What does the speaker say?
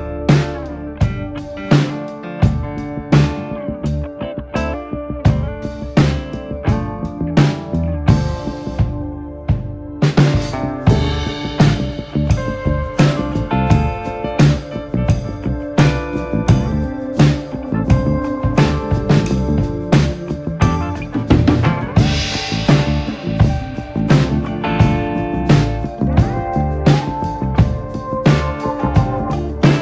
(no speech)